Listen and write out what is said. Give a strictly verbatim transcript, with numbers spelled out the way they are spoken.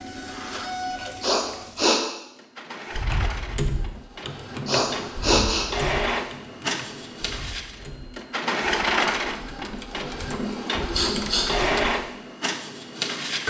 (no speech)